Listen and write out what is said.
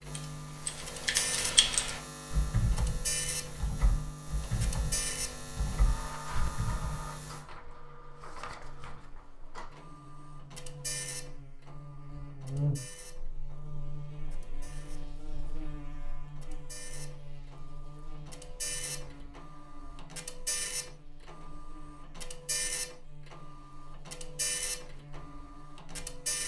(no speech)